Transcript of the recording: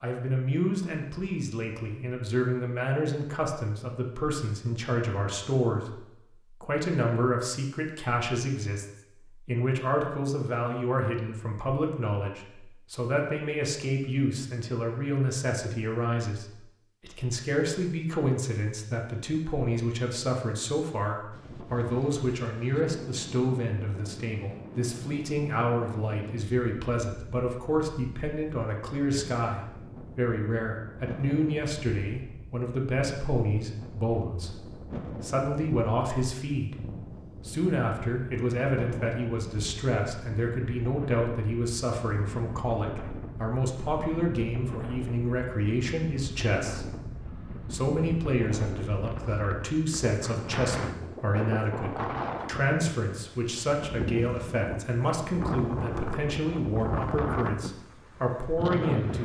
I have been amused and pleased lately in observing the manners and customs of the persons in charge of our stores. Quite a number of secret caches exist, in which articles of value are hidden from public knowledge, so that they may escape use until a real necessity arises. It can scarcely be coincidence that the 2 ponies which have suffered so far are those which are nearest the stove end of the stable. This fleeting hour of light is very pleasant, but of course dependent on a clear sky. Very rare. At noon yesterday, one of the best ponies, Bones, suddenly went off his feed. Soon after, it was evident that he was distressed, and there could be no doubt that he was suffering from colic. Our most popular game for evening recreation is chess. So many players have developed that our 2 sets of chessmen are inadequate. Transference which such a gale affects, and must conclude that potentially warm upper currents are pouring into